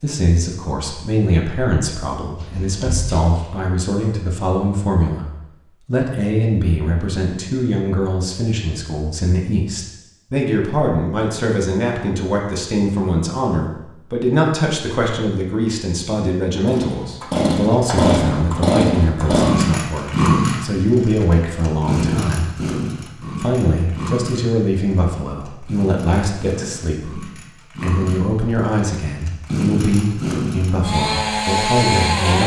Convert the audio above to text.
This is, of course, mainly a parent's problem and is best solved by resorting to the following formula. Let A and B represent two young girls finishing schools in the East. Beg your pardon might serve as a napkin to wipe the stain from one's honor, but did not touch the question of the greased and spotted regimentals. It will also be found that the lighting of those does not work, so you will be awake for a long time. Finally, just as you are leaving Buffalo, you will at last get to sleep, and when you open your eyes again, you will be in Buffalo, or